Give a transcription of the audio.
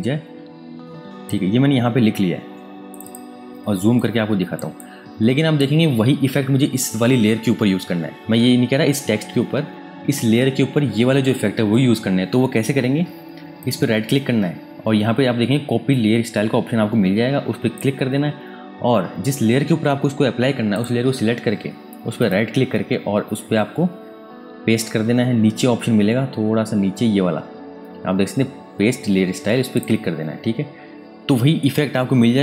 ठीक है, ये मैंने यहाँ पे लिख लिया है और जूम करके आपको दिखाता हूँ। लेकिन आप देखेंगे वही इफेक्ट मुझे इस वाली लेयर के ऊपर यूज़ करना है। मैं ये नहीं कह रहा इस टेक्स्ट के ऊपर, इस लेयर के ऊपर ये वाला जो इफेक्ट है वो यूज़ करना है। तो वो कैसे करेंगे, इस पर राइट क्लिक करना है और यहाँ पे आप देखेंगे कॉपी लेयर स्टाइल का ऑप्शन आपको मिल जाएगा, उस पर क्लिक कर देना है और जिस लेयर के ऊपर आपको उसको अप्लाई करना है उस लेयर को सिलेक्ट करके उस पर राइट क्लिक करके और उस पर आपको पेस्ट कर देना है। नीचे ऑप्शन मिलेगा थोड़ा सा नीचे, ये वाला आप देख सकते हैं पेस्ट लेयर स्टाइल, इस पर क्लिक कर देना है। ठीक है, तो वही इफेक्ट आपको मिल जाएगा।